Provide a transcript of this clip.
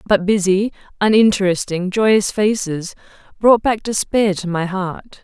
but busy, uninteresting, joyous faces brought back despair to my heart.